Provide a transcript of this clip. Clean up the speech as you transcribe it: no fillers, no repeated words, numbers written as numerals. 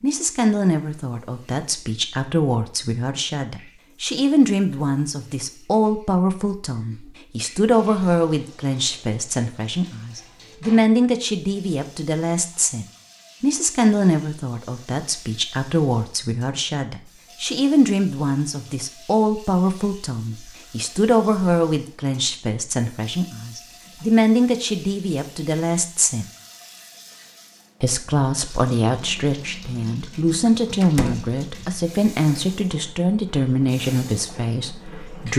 Mrs. Kendall never thought of that speech afterwards with her shudder. She even dreamed once of this all-powerful Tom. He stood over her with clenched fists and flashing eyes, demanding that she divvy up to the last cent. Mrs. Kendall never thought of that speech afterwards with her shudder. She even dreamed once of this all-powerful Tom. He stood over her with clenched fists and flashing eyes, demanding that she divvy up to the last cent. His clasp on the outstretched hand loosened to tell Margaret, as if in answer to the stern determination of his face,